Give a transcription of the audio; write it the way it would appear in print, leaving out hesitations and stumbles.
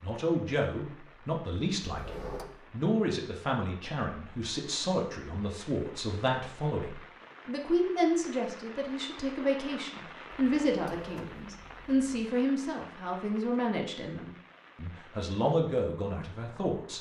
Not old Joe, not the least like him, nor is it the family Charon who sits solitary on the thwarts of that following. The Queen then suggested that he should take a vacation and visit other kingdoms, and see for himself how things were managed in them. Has long ago gone out of her thoughts,